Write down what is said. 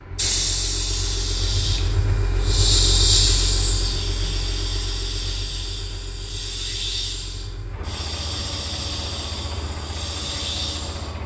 (no speech)